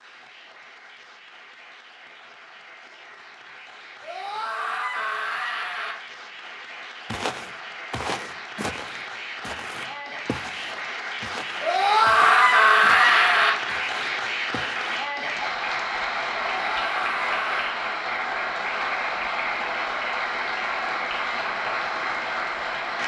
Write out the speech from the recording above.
(no speech)